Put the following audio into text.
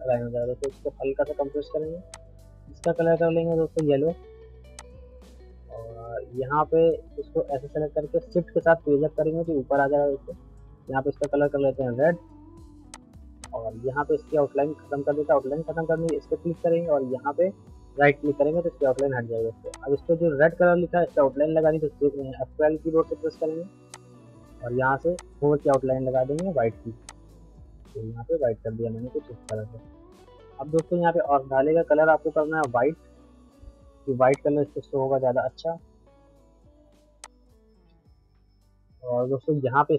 Line हो जाएगा दोस्तों। इसको हल्का सा कंप्रेस करेंगे, इसका कलर कर लेंगे दोस्तों येलो, और यहाँ पे इसको ऐसे सेलेक्ट करके शिफ्ट के साथ पेज अप करेंगे तो ऊपर आ जाएगा दोस्तों। यहाँ पे इसका कलर कर लेते हैं रेड, और यहाँ पे इसकी आउटलाइन खत्म कर देते हैं। आउटलाइन खत्म करने इस पर क्लिक करेंगे और यहाँ पे राइट क्लिक करेंगे तो इसकी आउटलाइन हट जाएगी दोस्तों। अब इस पर जो रेड कलर लिखा है इसका आउटलाइन लगानी तो F12 कीबोर्ड से प्रेस करेंगे और यहाँ से फोर की आउटलाइन लगा देंगे वाइट की, तो यहाँ पे वाइट कर दिया मैंने कुछ इस तरह से। अब दोस्तों यहाँ पे और डाले का कलर आपको करना है वाइट, कि वाइट कलर इससे शो होगा ज़्यादा अच्छा। और दोस्तों यहाँ पे